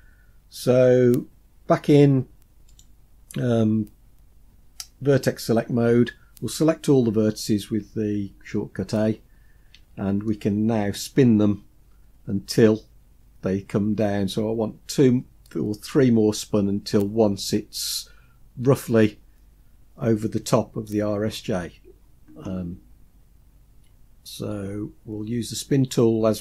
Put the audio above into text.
So back in vertex select mode, we'll select all the vertices with the shortcut A, and we can now spin them until they come down. So I want 2 or 3 more spun until one sits roughly over the top of the RSJ. So we'll use the spin tool as